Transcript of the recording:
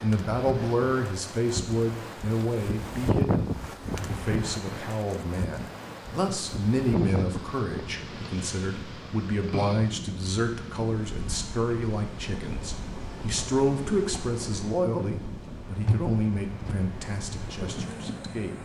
In the battle blur, his face would, in a way, be hidden, the face of a cowled man. Thus, many men of courage, he considered, would be obliged to desert the colors and scurry like chickens. He strove to express his loyalty, but he could only make fantastic gestures to escape.